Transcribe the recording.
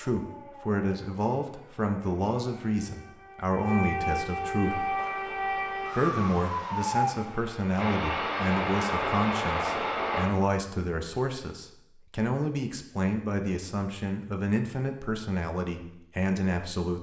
true, for it has evolved from the laws of reason, our only test of truth. Furthermore, the sense of personality and the voice of conscience, analyzed to their sources, can only be explained by the assumption of an infinite personality and an absolute